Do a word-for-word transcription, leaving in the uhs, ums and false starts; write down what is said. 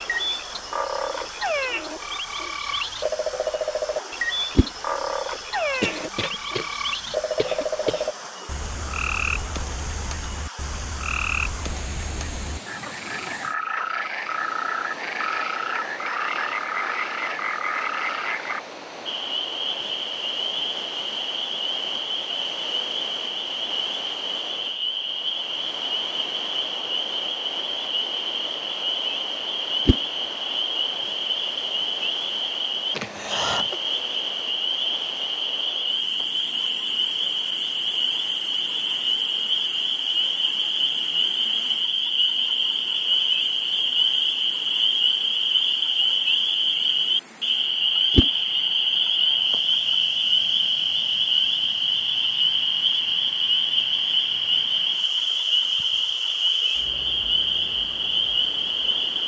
(no speech)